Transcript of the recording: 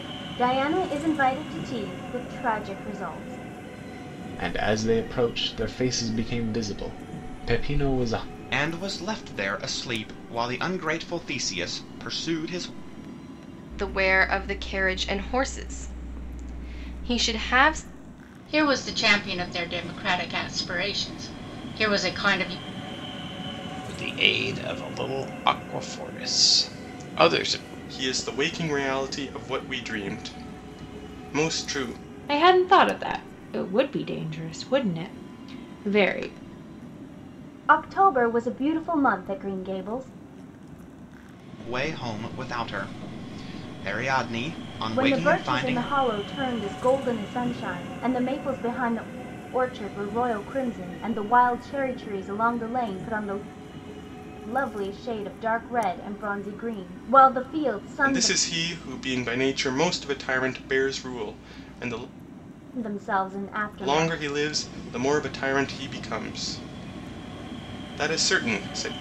Diana is invited to tea with tragic results. And as they approached, their faces became visible. Peppino was up, and was left there asleep, while the ungrateful Theseus pursued his... The wear of the carriage and horses. He should have... Here was the champion of their democratic aspirations. Here was a kind of... With the aid of a little aquafortis. Others... He is the waking reality of what we dreamed. Most true. I hadn't thought of that. It would be dangerous, wouldn't it? Very. October was a beautiful month at Green Gables. Way home without her. Ariadne, on when waking and finding... When the birches in the hollow turned as gold in the sunshine, and the maples behind the orchard were royal crimson, and the wild cherry trees along the lane put on the lovely shade of dark red and bronzy green, while the fields sun... And this is he who, being by nature most of a tyrant, bears rule, and themselves in aftermath. The longer he lives, the more of a tyrant he becomes. That is certain, said